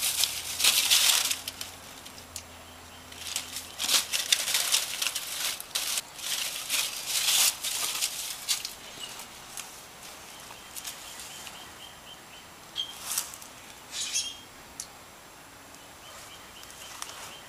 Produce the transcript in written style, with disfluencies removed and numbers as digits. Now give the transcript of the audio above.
(no speech)